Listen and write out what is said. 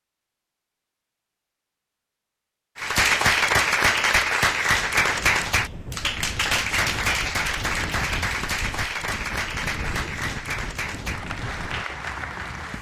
(no speech)